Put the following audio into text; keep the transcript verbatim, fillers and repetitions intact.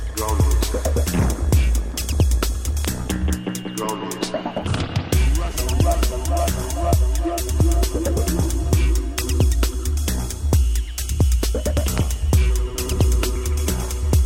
(no speech)